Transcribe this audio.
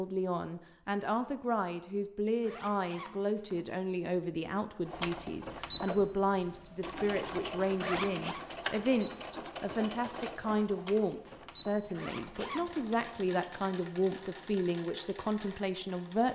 Leon, and Arthur Gride, whose bleared eyes gloated only over the outward beauties, and were blind to the spirit which reigned within, evinced a fantastic kind of warmth, certainly, but not exactly that kind of warmth of feeling which the contemplation of virtue